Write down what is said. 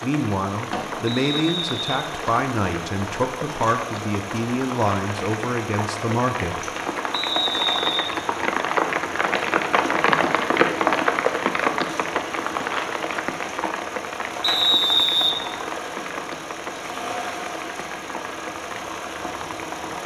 Meanwhile, the Malians attacked by night and took the part of the Athenian lines over against the market.